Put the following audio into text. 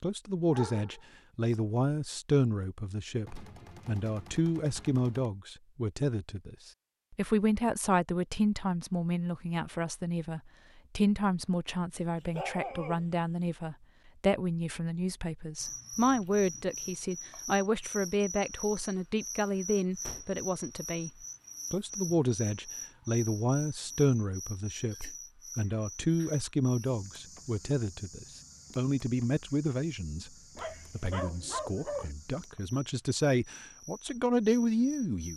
Close to the water's edge lay the wire stern rope of the ship, and our 2 Eskimo dogs were tethered to this. If we went outside, there were 10 times more men looking out for us than ever, 10 times more chance of our being tracked or run down than ever. That we knew from the newspapers. "My word, Dick," he said, "I wished for a bare-backed horse in a deep gully then, but it wasn't to be." Close to the water's edge lay the wire stern rope of the ship, and our 2 Eskimo dogs were tethered to this, only to be met with evasions. The penguins squawk and duck as much as to say, "What's it got to do with you, you